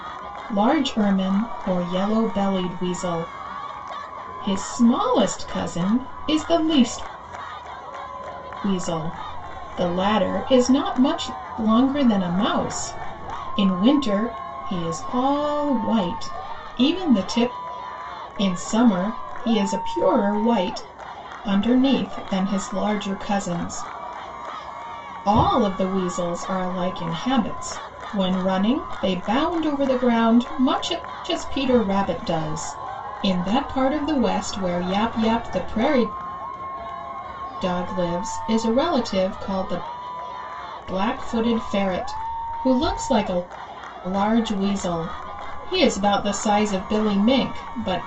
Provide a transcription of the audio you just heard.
large ermine or yellow-bellied weasel. His smallest cousin is the least weasel. The latter is not much longer than a mouse. In winter, he is all white, even the tip. In summer, he is a purer white underneath than his larger cousins. All of the weasels are alike in habits. When running, they bound over the ground much as Peter Rabbit does. In that part of the West where Yap Yap the prairie dog lives is a relative called the black-footed ferret, who looks like a large weasel. He is about the size of Billy Mink, but